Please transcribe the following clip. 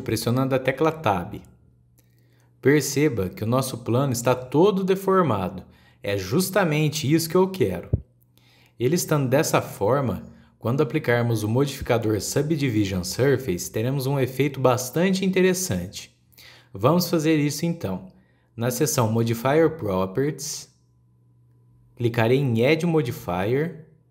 pressionando a tecla Tab. Perceba que o nosso plano está todo deformado. É justamente isso que eu quero. Ele estando dessa forma, quando aplicarmos o modificador Subdivision Surface, teremos um efeito bastante interessante. Vamos fazer isso então. Na seção Modifier Properties, clicarei em Add Modifier